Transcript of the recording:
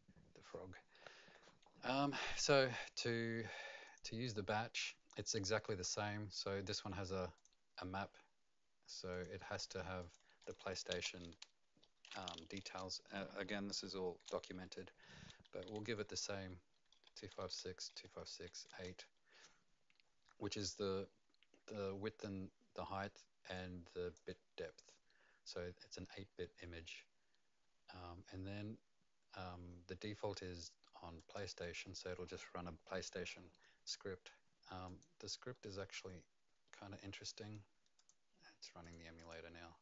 the frog. So to use the batch, it's exactly the same. So this one has a map, so it has to have the PlayStation details. Again, this is all documented, but we'll give it the same 256, 256, 8, which is the width and the height and the bit depth. So it's an 8-bit image. And then the default is on PlayStation, so it'll just run a PlayStation script. The script is actually kind of interesting. It's running the emulator now.